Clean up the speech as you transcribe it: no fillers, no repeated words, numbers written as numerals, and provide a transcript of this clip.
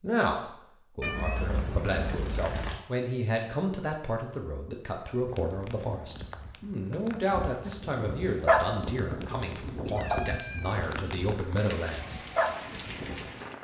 "Now," quoth Arthur the Bland to himself, when he had come to that part of the road that cut through a corner of the forest, "no doubt at this time of year the dun deer are coming from the forest depths nigher to the open meadow lands."